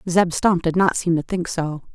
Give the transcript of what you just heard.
Zeb stomped did not seem to think so.